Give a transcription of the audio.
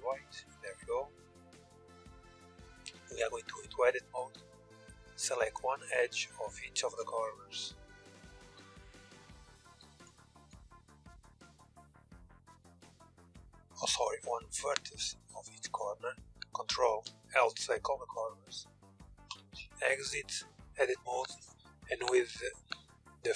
drawings. There we go. We are going to edit mode. Select one edge of each of the corners. Oh, sorry, one vertex of each corner. Control L to select all the corners. Exit edit mode, and with the